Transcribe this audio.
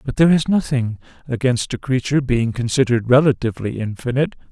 But there is nothing against a creature being considered relatively infinite,